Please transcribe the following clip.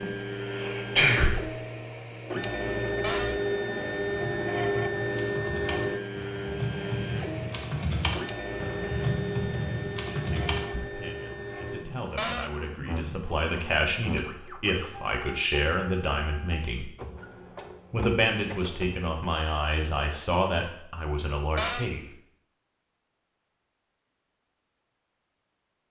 To tell them that I would agree to supply the cash needed if I could share in the diamond making. When the bandage was taken off my eyes, I saw that I was in a large cave.